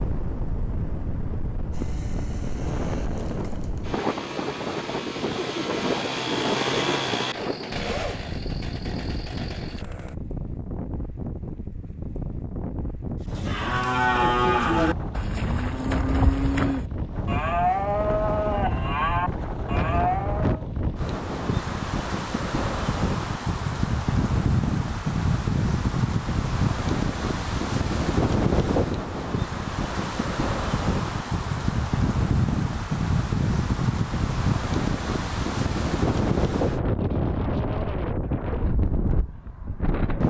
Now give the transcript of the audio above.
(no speech)